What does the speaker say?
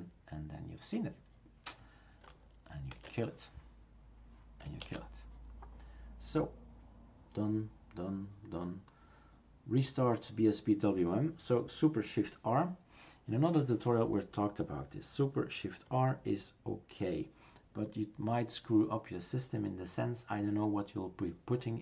and then you've seen it, and you kill it, and you kill it. So done. Restart BSPWM. So Super Shift R. In another tutorial we talked about this. Super Shift R is okay, but you might screw up your system in the sense, I don't know what you'll be putting